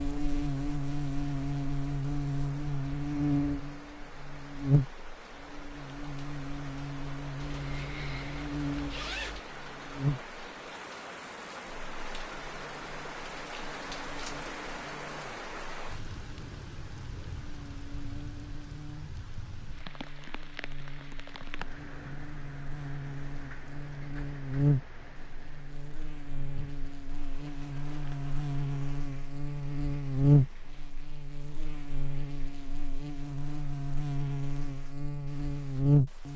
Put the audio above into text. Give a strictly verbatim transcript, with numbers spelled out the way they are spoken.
(no speech)